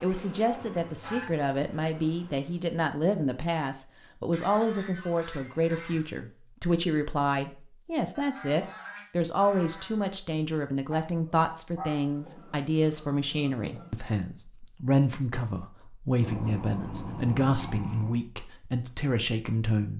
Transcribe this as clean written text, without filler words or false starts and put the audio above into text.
It was suggested that the secret of it might be that he did not live in the past, but was always looking forward to a greater future. To which he replied, "Yes, that's it. There's always too much danger of neglecting thoughts for things, ideas for machinery." With hands ran from cover, waving their banners, and gasping in weak and terror-shaken tones.